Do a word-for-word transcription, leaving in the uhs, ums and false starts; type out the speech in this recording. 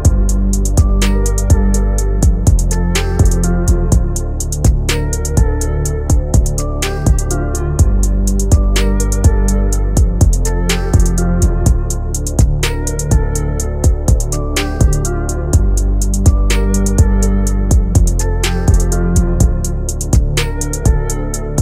(no speech)